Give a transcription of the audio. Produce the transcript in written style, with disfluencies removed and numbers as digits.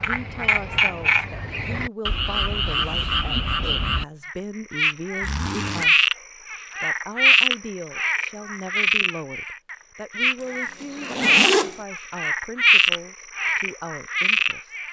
We tell ourselves that we will follow the light as it has been revealed to us, that our ideals shall never be lowered, that we will refuse to sacrifice our principles to our interests.